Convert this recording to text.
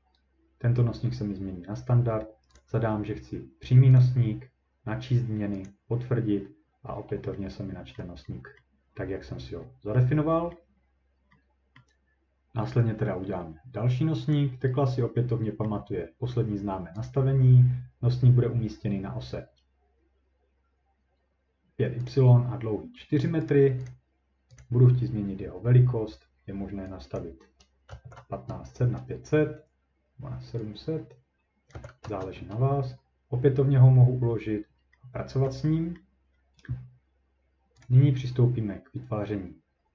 Tento nosník se mi změní na standard, zadám, že chci přímý nosník, načíst změny, potvrdit a opětovně se mi načte nosník tak, jak jsem si ho zadefinoval. Následně teda uděláme další nosník, tekla si opětovně pamatuje poslední známé nastavení, nosník bude umístěný na ose 5y a dlouhý 4 metry, budu chtít změnit jeho velikost, je možné nastavit 1500 na 500 nebo na 700, záleží na vás. Opětovně ho mohu uložit a pracovat s ním. Nyní přistoupíme k vytváření